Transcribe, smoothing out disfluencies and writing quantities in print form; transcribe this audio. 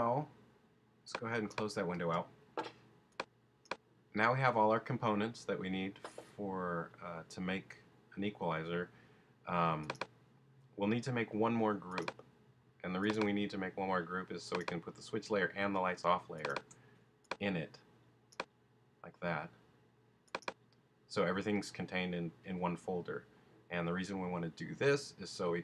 Now, let's go ahead and close that window out. Now we have all our components that we need for to make an equalizer. We'll need to make one more group, and the reason we need to make one more group is so we can put the switch layer and the lights off layer in it, like that. So everything's contained in one folder. And the reason we want to do this is so we